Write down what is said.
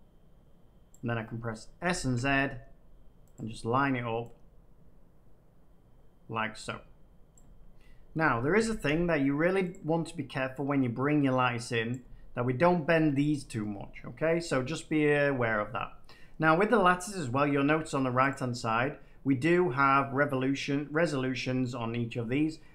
And then I can press S and Z and just line it up like so. Now, there is a thing that you really want to be careful when you bring your lights in, that we don't bend these too much, okay? So just be aware of that. Now, with the lattice as well, you'll notice on the right-hand side, we do have resolutions on each of these.